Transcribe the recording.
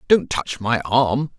Don't touch my arm.